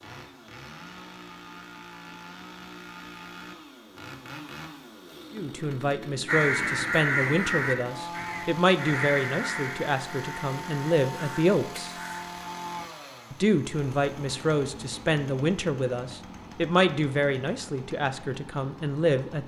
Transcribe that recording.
To invite Miss Rose to spend the winter with us. It might do very nicely to ask her to come and live at the Oaks. To invite Miss Rose to spend the winter with us. It might do very nicely to ask her to come and live at